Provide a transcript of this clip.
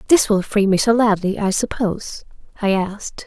"This will free me so loudly, I suppose?" I asked.